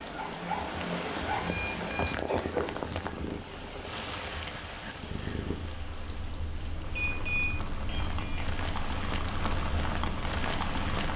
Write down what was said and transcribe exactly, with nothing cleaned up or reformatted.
(no speech)